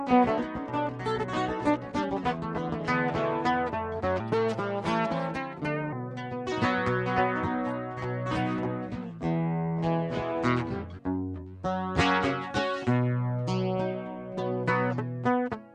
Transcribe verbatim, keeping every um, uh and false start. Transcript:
(no speech)